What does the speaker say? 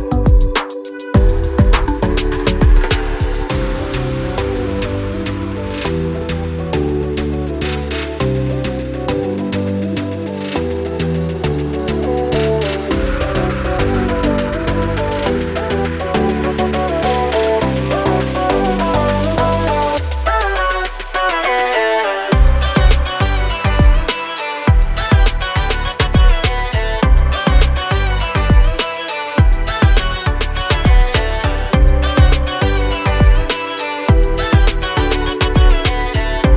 (no speech)